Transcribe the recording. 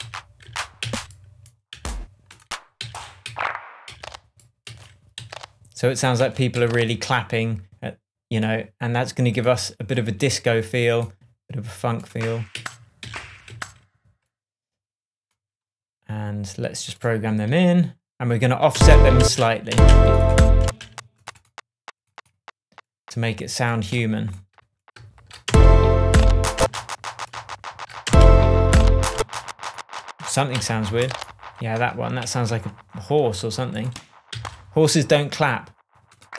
So it sounds like people are really clapping, you know, and that's going to give us a bit of a disco feel, a bit of a funk feel. And let's just program them in, and we're going to offset them slightly to make it sound human. Something sounds weird. Yeah, that one, that sounds like a horse or something. Horses don't clap.